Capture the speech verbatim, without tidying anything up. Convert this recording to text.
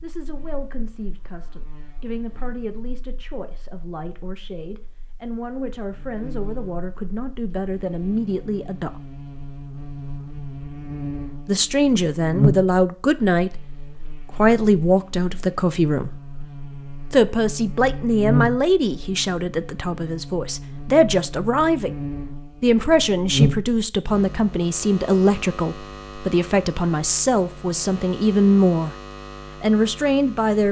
This is a well-conceived custom, giving the party at least a choice of light or shade, and one which our friends over the water could not do better than immediately adopt. The stranger then, with a loud good night, quietly walked out of the coffee-room. "Sir Percy Blakeney and my lady," he shouted at the top of his voice. "They're just arriving." The impression she produced upon the company seemed electrical, but the effect upon myself was something even more, and restrained by their